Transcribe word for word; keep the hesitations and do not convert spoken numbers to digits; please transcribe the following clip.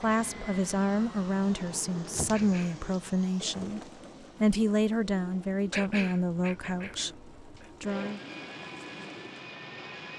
clasp of his arm around her seemed suddenly a profanation, and he laid her down very gently on the low couch, drawing